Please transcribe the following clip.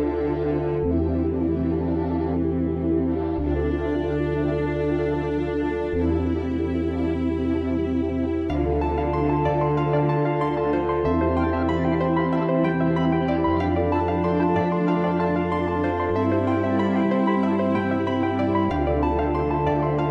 (no speech)